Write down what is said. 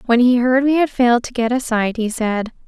When he heard we had failed to get a site, he said,